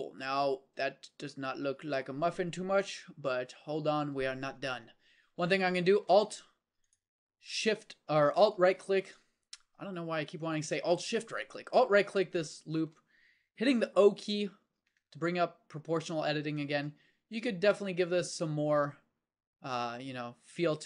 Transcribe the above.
Now, that does not look like a muffin too much, but hold on, we are not done. One thing I'm going to do, Alt right click. I don't know why I keep wanting to say Alt Shift right click. Alt right click this loop, hitting the O key to bring up proportional editing again. You could definitely give this some more, feel to